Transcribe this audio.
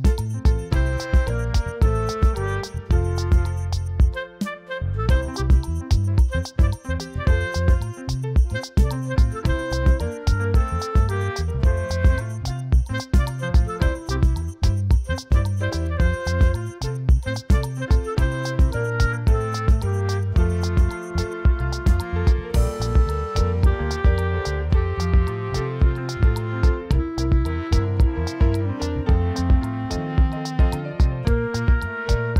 (no speech)